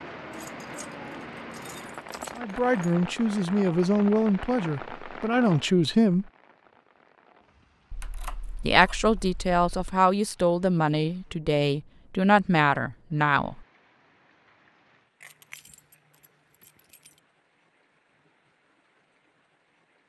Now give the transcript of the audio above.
My bridegroom chooses me of his own will and pleasure, but I don't choose him. The actual details of how you stole the money today do not matter now.